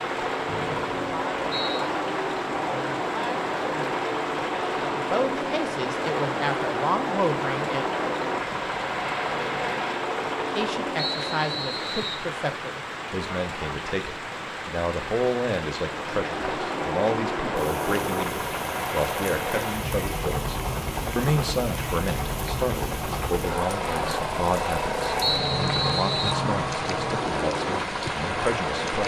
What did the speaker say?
In both cases, it was after long hovering and patient exercise in a quick perception. His men came to take it. Now the whole land is like a treasure house, and all these people are breaking into it, whilst we are cutting each other's throats. Remain silent for a minute, startled, overwhelmed by some odd happens. The mocking smile, the sticky about smile, and the prejudice